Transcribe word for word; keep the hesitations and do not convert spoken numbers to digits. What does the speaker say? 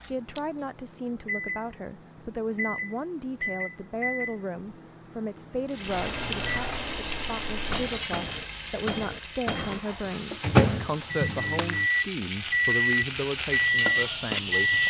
She had tried not to seem to look about her, but there was not one detail of the bare little room, from its faded rug to the top of its spotless tablecloth, that was not stamped on her brain. This concert, the whole scheme for the rehabilitation of her family,